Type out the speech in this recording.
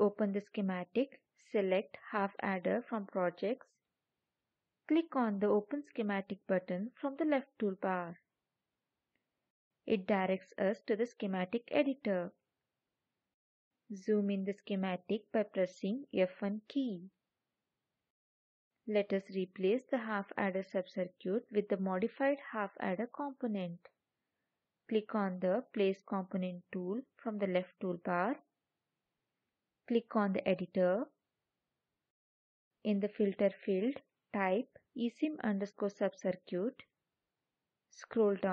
Open the schematic, select half adder from projects. Click on the Open Schematic button from the left toolbar. It directs us to the schematic editor. Zoom in the schematic by pressing F1 key. Let us replace the half adder subcircuit with the modified half adder component. Click on the Place Component tool from the left toolbar. Click on the editor. In the filter field, type eSIM_subcircuit. Scroll down